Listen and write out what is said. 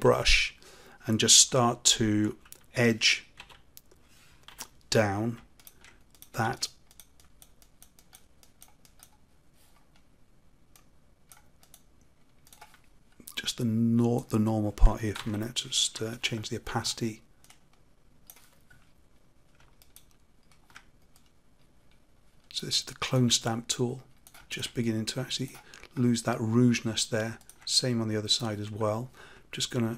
brush and just start to edge down that just the normal part here for a minute. Just change the opacity. So this is the clone stamp tool, just beginning to actually lose that rougeness there. Same on the other side as well. Just going to